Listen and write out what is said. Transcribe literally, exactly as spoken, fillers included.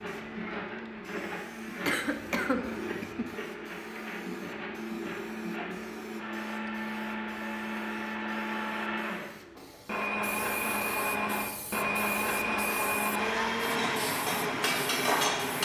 (no speech)